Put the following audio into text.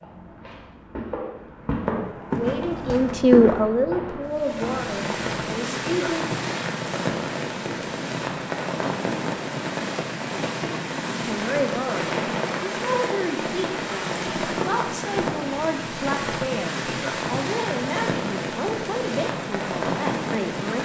Wading into a little pool of water and squeezing. Very hard. It's not a very deep pond, about the size of a large black bear. Although I imagine 120 bases are that great, aren't